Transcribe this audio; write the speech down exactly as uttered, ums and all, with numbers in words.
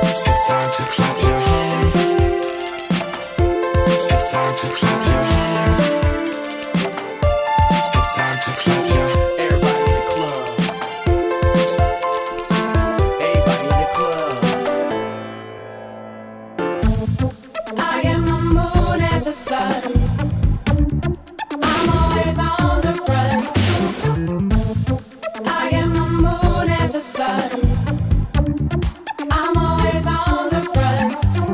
It's time to clap your hands. It's time to clap your hands. It's time to clap your hands. Everybody in the club. Everybody in the club. I am the moon and the sun. I'm always on the run. I am the moon and the sun.